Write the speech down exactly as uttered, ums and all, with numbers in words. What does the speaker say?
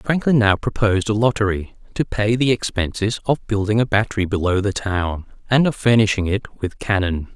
Franklin now proposed a lottery to pay the expenses of building a battery below the town and of furnishing it with cannon.